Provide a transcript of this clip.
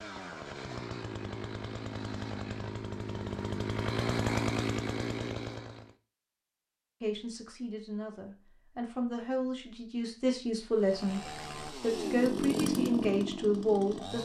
Succeeded another, and from the whole she deduced this useful lesson, that to go previously engaged to a ball does